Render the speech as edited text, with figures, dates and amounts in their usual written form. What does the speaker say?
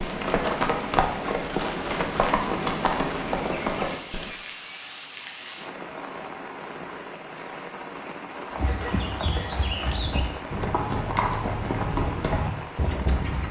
(no speech)